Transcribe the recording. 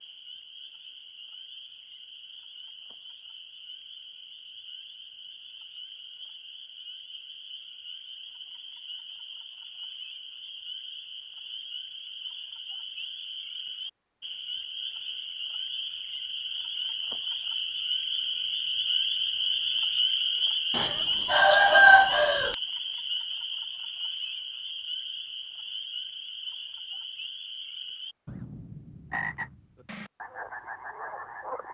(no speech)